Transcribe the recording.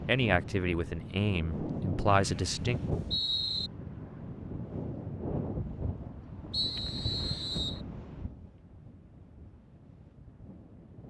Any activity with an aim implies a distinct...